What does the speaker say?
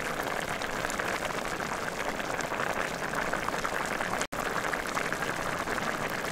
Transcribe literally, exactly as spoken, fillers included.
(no speech)